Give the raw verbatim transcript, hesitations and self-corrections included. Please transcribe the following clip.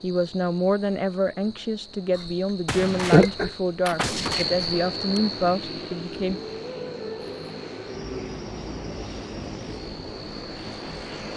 He was now more than ever anxious to get beyond the German lines before dark, but as the afternoon passed, it became